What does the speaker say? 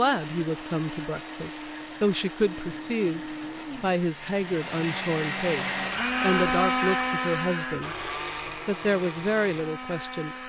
glad he was come to breakfast, though she could perceive by his haggard, unshorn face and the dark looks of her husband that there was very little question